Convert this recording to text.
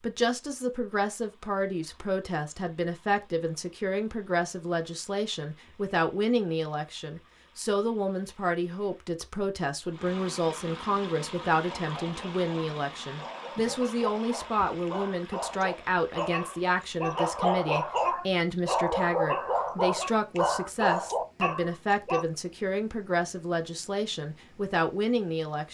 But just as the Progressive Party's protest had been effective in securing progressive legislation without winning the election, so the Woman's Party hoped its protest would bring results in Congress without attempting to win the election. This was the only spot where women could strike out against the action of this committee and Mr. Taggart. They struck with success, had been effective in securing progressive legislation without winning the election.